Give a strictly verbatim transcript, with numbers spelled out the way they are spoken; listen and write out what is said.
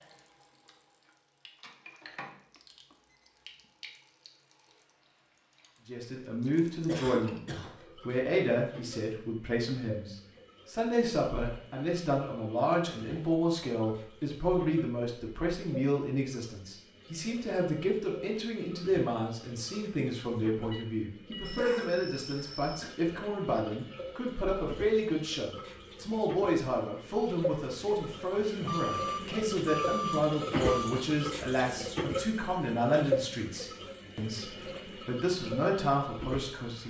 Suggested a move to the drawing room, where Ada, he said, would play some hymns. Sunday supper, unless done on a large and informal scale, is probably the most depressing meal in existence. He seemed to have the gift of entering into their minds and seeing things from their point of view. He preferred them at a distance, but, if cornered by them, could put up a fairly good show. Small boys, however, filled him with a sort of frozen horror, in case of that unbridled war which is, alas, but too common in our London streets. But this was no time for post-Christian